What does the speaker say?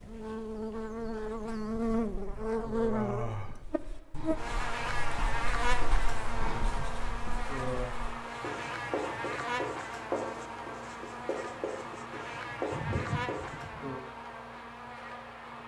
(no speech)